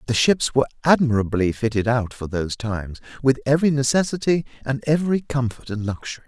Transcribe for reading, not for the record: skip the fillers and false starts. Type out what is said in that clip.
The ships were admirably fitted out for those times, with every necessity and every comfort and luxury.